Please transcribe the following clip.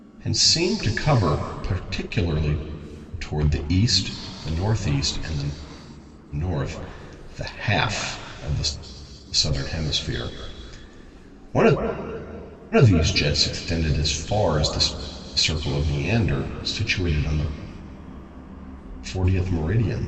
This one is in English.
and seemed to cover particularly toward the east, the northeast, and the north, the half of the southern hemisphere. One of these jets extended as far as the circle of Leander, situated on the 40th meridian.